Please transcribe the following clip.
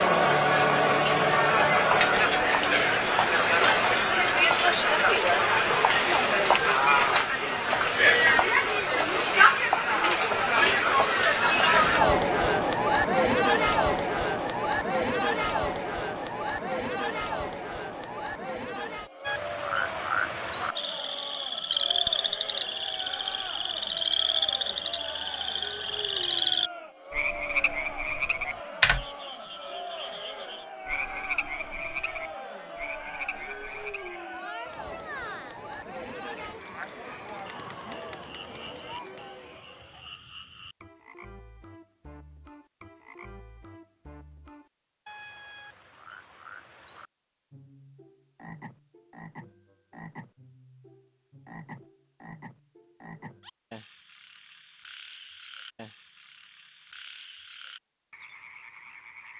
(no speech)